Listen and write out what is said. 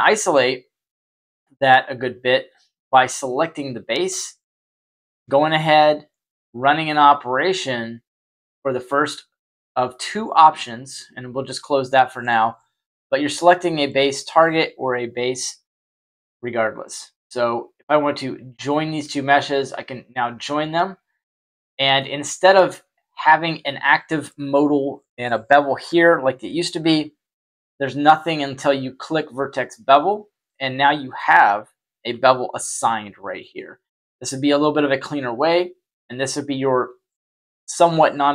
isolate that a good bit by selecting the base, going ahead, running an operation for the first of 2 options, and we'll just close that for now. But you're selecting a base target or a base regardless. So if I want to join these 2 meshes, I can now join them. And instead of having an active modal and a bevel here like it used to be, there's nothing until you click vertex bevel, and now you have a bevel assigned right here. This would be a little bit of a cleaner way, and this would be your somewhat